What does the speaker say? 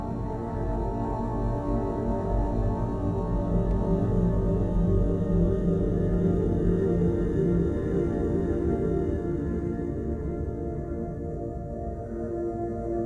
(no speech)